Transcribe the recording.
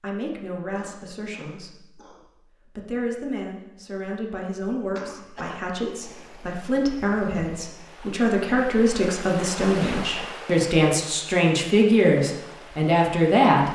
I make no rash assertions. But there is the man, surrounded by his own works, by hatchets, by flint arrowheads, which are the characteristics of the Stone Age. There's danced strange figures, and after that,